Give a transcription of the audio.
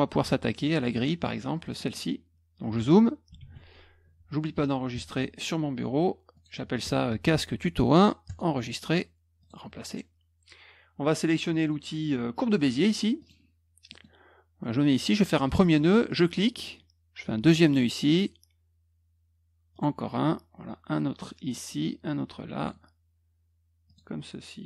On va pouvoir s'attaquer à la grille, par exemple, celle-ci. Donc je zoome. J'oublie pas d'enregistrer sur mon bureau. J'appelle ça casque tuto 1. Enregistrer, remplacer. On va sélectionner l'outil courbe de Bézier ici. Voilà, je le mets ici, je vais faire un premier nœud, je clique. Je fais un deuxième nœud ici. Encore un. Voilà, un autre ici, un autre là. Comme ceci.